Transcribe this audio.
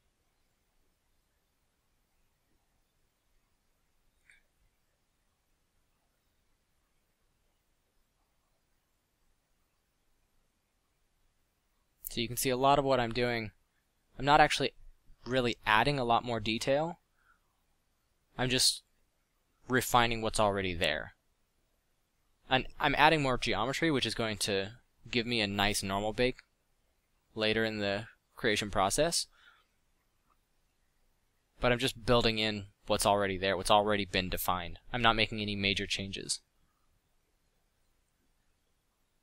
So you can see a lot of what I'm doing, I'm not actually really adding a lot more detail, I'm just refining what's already there. And I'm adding more geometry, which is going to give me a nice normal bake later in the creation process. But I'm just building in what's already there, what's already been defined. I'm not making any major changes.